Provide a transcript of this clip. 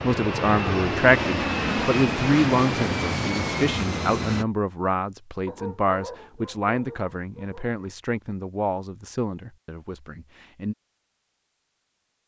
Most of its arms were retracted, but with 3 long tentacles it was fishing out a number of rods, plates, and bars which lined the covering and apparently strengthened the walls of the cylinder. Whispering, and